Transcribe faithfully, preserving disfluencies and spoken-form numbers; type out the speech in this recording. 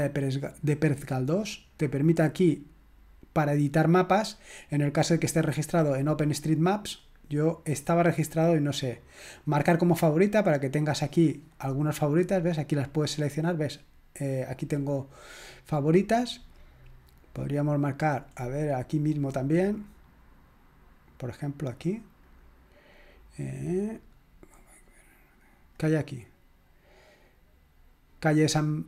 de Pérez Galdós. Te permite aquí para editar mapas, en el caso de que estés registrado en OpenStreetMaps. Yo estaba registrado y no sé, marcar como favorita para que tengas aquí algunas favoritas, ¿ves? Aquí las puedes seleccionar, ¿ves? Eh, aquí tengo favoritas. Podríamos marcar, a ver, aquí mismo también. Por ejemplo, aquí. Eh, ¿Qué hay aquí? Calle San,